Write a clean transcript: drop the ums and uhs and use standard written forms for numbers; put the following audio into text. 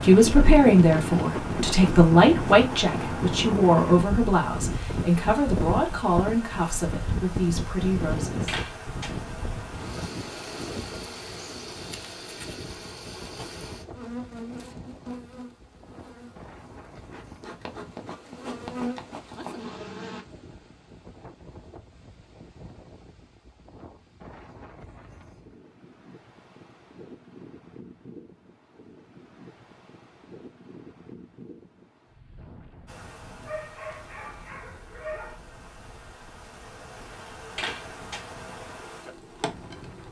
She was preparing, therefore, to take the light white jacket which she wore over her blouse and cover the broad collar and cuffs of it with these pretty roses.